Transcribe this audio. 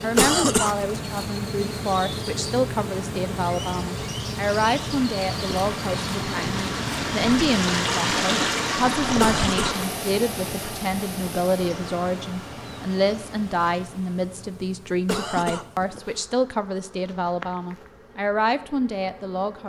I remember that while I was travelling through the forest which still cover the state of Alabama, I arrived one day at the log house of the Pinewood. The Indian in the blockhouse has his imagination inflated with the pretended nobility of his origin, and lives and dies in the midst of these dreams of pride, forests which still cover the state of Alabama. I arrived one day at the log house